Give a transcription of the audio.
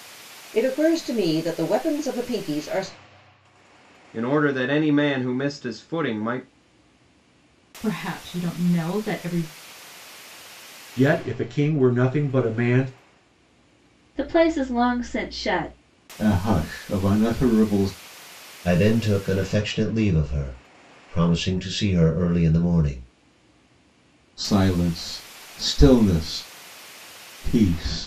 It occurs to me that the weapons of the Pinkies are... in order that any man who missed his footing might... Perhaps you don't know that every... Yet, if a king were nothing but a man... The place is long since shut. A hush of unutterables. I then took an affectionate leave of her, promising to see her early in the morning. Silence, stillness, peace.